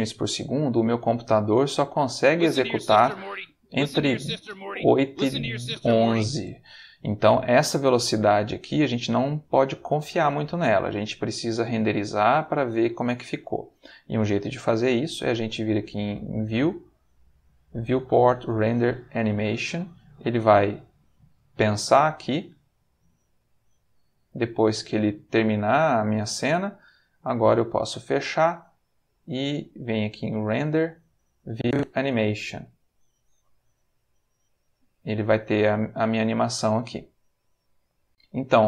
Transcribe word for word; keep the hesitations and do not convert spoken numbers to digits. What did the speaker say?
por segundo, o meu computador só consegue executar entre oito e onze. Então, essa velocidade aqui, a gente não pode confiar muito nela. A gente precisa renderizar para ver como é que ficou. E um jeito de fazer isso é a gente vir aqui em View, Viewport Render Animation. Ele vai pensar aqui. Depois que ele terminar a minha cena, agora eu posso fechar e venho aqui em Render, View Animation. Ele vai ter a, a minha animação aqui. Então,